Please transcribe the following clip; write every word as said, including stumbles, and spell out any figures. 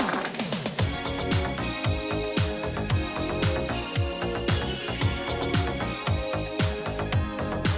(no speech)